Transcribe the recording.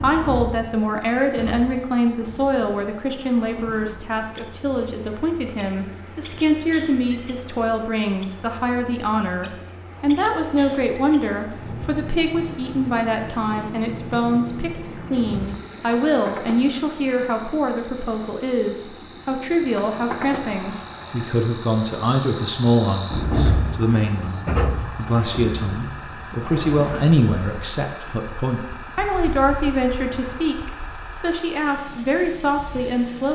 I hold that the more arid and unreclaimed the soil where the Christian laborer's task of tillage is appointed him, the scantier the meed his toil brings, the higher the honor. And that was no great wonder, for the pig was eaten by that time and its bones picked clean. I will, and you shall hear how poor the proposal is, how trivial, how cramping. We could have gone to either of the small islands, to the mainland, the Glacier Tongue, or pretty well anywhere except Hut Point. Finally Dorothy ventured to speak, so she asked very softly and slowly,